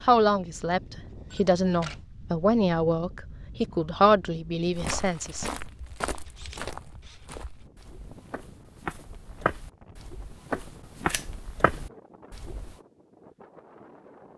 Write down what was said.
How long he slept, he doesn't know, but when he awoke, he could hardly believe his senses.